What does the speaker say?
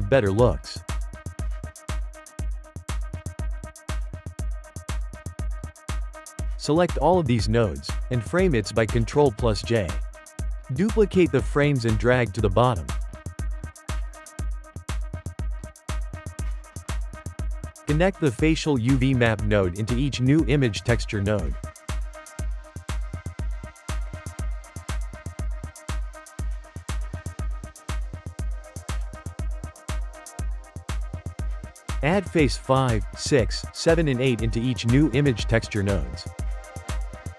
better looks. Select all of these nodes, and frame it by Ctrl+J. Duplicate the frames and drag to the bottom. Connect the facial UV map node into each new image texture node. Add face 5, 6, 7 and 8 into each new image texture nodes.